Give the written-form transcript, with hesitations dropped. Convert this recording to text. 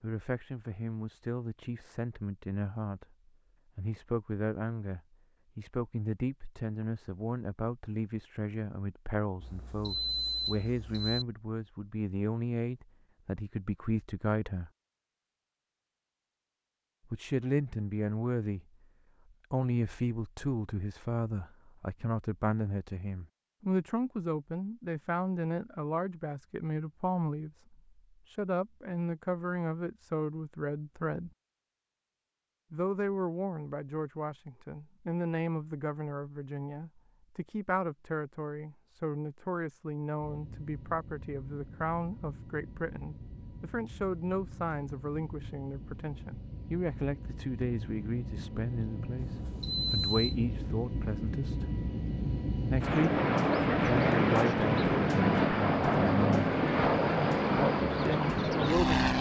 But affection for him was still the chief sentiment in her heart, and he spoke without anger. He spoke in the deep tenderness of one about to leave his treasure amid perils and foes, where his remembered words would be the only aid that he could bequeath to guide her. But should Linton be unworthy, only a feeble tool to his father, I cannot abandon her to him." When the trunk was opened, they found in it a large basket made of palm leaves, shut up, and the covering of it sewed with red thread. Though they were warned by George Washington, in the name of the Governor of Virginia, to keep out of territory so notoriously known to be property of the Crown of Great Britain, the French showed no signs of relinquishing their pretension. "You recollect the 2 days we agreed to spend in the place, and weigh each thought pleasantest? Next week, we ride down to the